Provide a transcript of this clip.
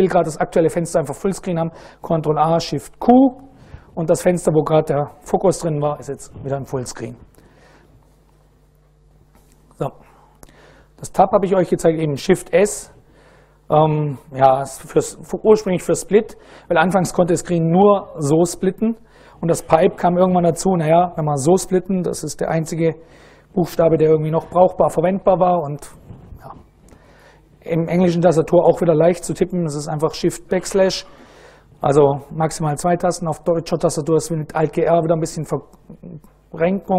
will gerade das aktuelle Fenster einfach Fullscreen haben, Ctrl-A, Shift-Q und das Fenster, wo gerade der Fokus drin war, ist jetzt wieder im Fullscreen. So. Das Tab habe ich euch gezeigt, eben Shift-S, ja, ursprünglich für Split, weil anfangs konnte das Screen nur so splitten und das Pipe kam irgendwann dazu, naja, wenn wir so splitten, das ist der einzige Buchstabe, der irgendwie noch brauchbar verwendbar war und ja. Im englischen Tastatur auch wieder leicht zu tippen, das ist einfach Shift-Backslash, also maximal 2 Tasten, auf deutscher Tastatur ist mit Alt-GR wieder ein bisschen Verrenkung.